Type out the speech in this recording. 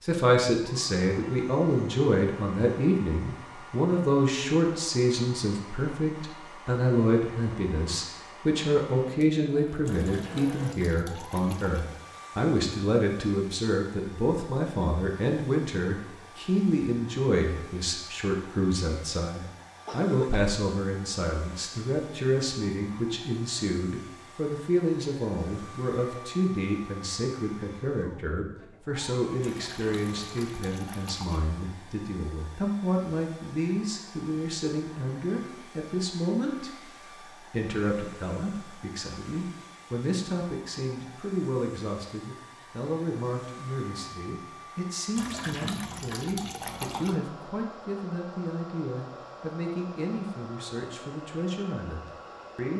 Suffice it to say that we all enjoyed on that evening one of those short seasons of perfect, unalloyed happiness which are occasionally permitted even here on earth. I was delighted to observe that both my father and Winter keenly enjoyed this short cruise outside. I will pass over in silence the rapturous meeting which ensued, for the feelings of all were of too deep and sacred a character for so inexperienced a pen as mine to deal with. Somewhat like these that we are sitting under at this moment? Interrupted Ella excitedly. When this topic seemed pretty well exhausted, Ella remarked nervously, "It seems to me, Harry, that you have quite given up the idea of making any further search for the treasure island."